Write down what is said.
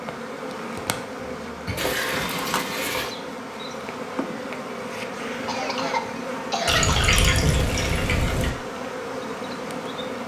(no speech)